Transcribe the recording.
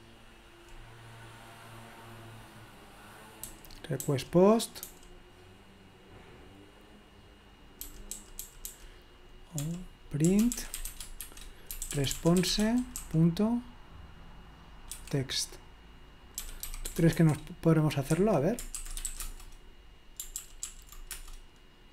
Request post. Print response.text. ¿Tú crees que nos podremos hacerlo? A ver.